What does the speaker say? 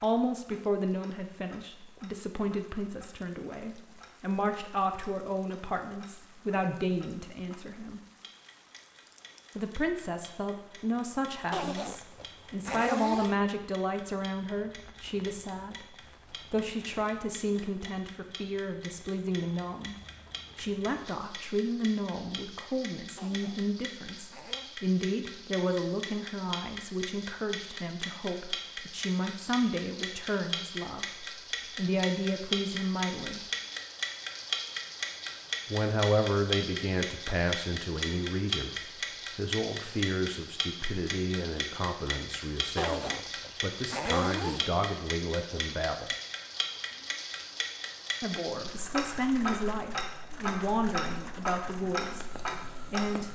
Almost before the gnome had finished, the disappointed princess turned away and marched off to her own apartments without deigning to answer him. But the princess felt no such happiness. In spite of all the magic delights around her, she was sad. Though she tried to seem content for fear of displeasing the gnome, she left off treating the gnome with coldness and indifference. Indeed, there was a look in her eyes which encouraged him to hope that she might some day return his love, and the idea pleased him mightily. When, however, they began to pass into a new region, his old fears of stupidity and incompetence reassailed him, but this time he doggedly let them babble. Erebor was still spending his life in wandering about the woods, and